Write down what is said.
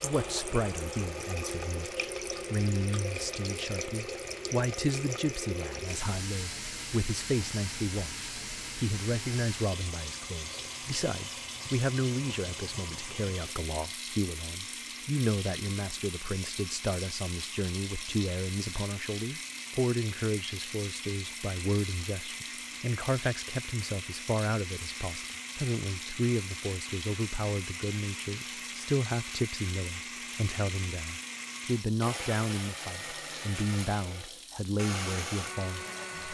"What sprite are you?" answered he, reining in his steed sharply. "Why, 'tis the gypsy lad, as high lay, with his face nicely washed." He had recognized Robin by his clothes. "Besides, we have no leisure at this moment to carry out the law," he went on. "You know that your master the prince did start us on this journey with 2 errands upon our shoulders." Ford encouraged his foresters by word and gesture, and Carfax kept himself as far out of it as possible. Presently 3 of the foresters overpowered the good-natured, still half-tipsy Miller, and held him down. He had been knocked down in the fight, and being bound, had lain where he had fallen.